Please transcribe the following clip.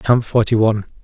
Hump 41.